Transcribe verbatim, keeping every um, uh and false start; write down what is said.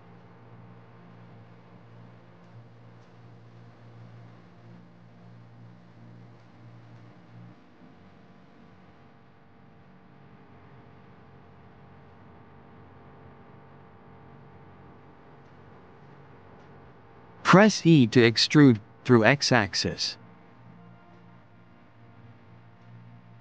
Press E to extrude through X-axis.